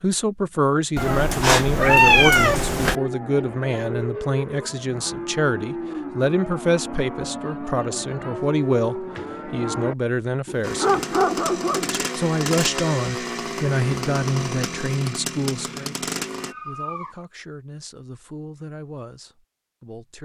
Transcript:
Whoso prefers either matrimony or other ordinance before the good of man and the plain exigence of charity, let him profess Papist or Protestant or what he will, he is no better than a Pharisee. So I rushed on when I had got into that training school straight, with all the cocksureness of the fool that I was.